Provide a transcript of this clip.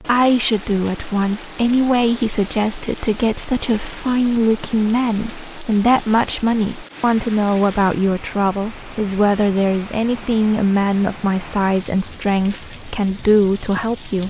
I should do at once any way he suggested to get such a fine-looking man and that much money. Want to know about your trouble is whether there is anything a man of my size and strength can do to help you.